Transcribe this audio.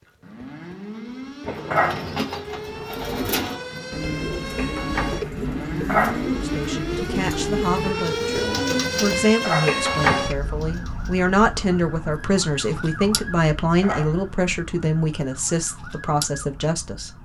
Station to catch the hover boat trip. For example, he explained carefully, we are not tender with our prisoners if we think that by applying a little pressure to them we can assist the process of justice.